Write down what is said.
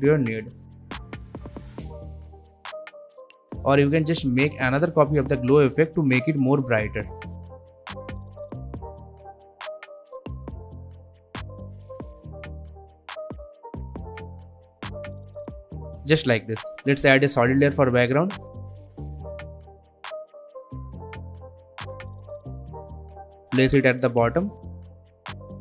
your need. Or you can just make another copy of the glow effect to make it more brighter. Just like this. Let's add a solid layer for background. Place it at the bottom.